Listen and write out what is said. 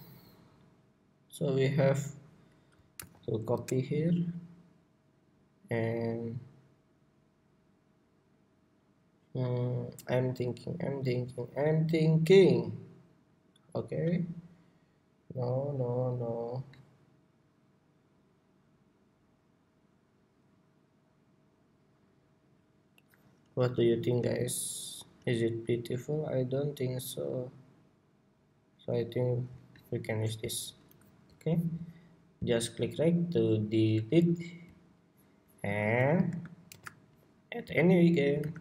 So we have to copy here and I'm thinking. Okay, no. What do you think, guys? Is it beautiful? I don't think so. So I think we can use this. Okay, just click right to delete and add any again.